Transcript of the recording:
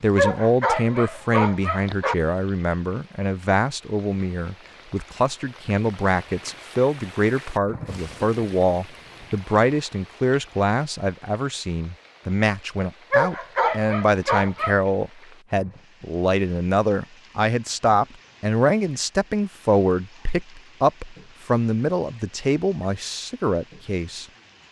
There was an old tambour frame behind her chair, I remember, and a vast oval mirror with clustered candle brackets filled the greater part of the further wall, the brightest and clearest glass I've ever seen. The match went out, and by the time Carol had lighted another, I had stopped, and Reagan, stepping forward, picked up from the middle of the table my cigarette case.